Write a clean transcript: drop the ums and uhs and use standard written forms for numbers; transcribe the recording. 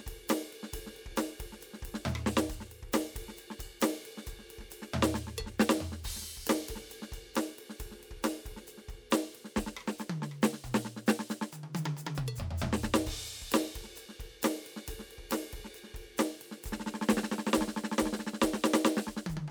(no speech)